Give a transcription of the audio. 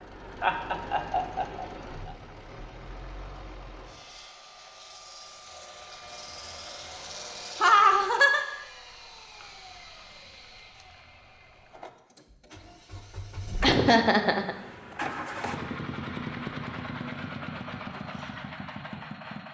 (no speech)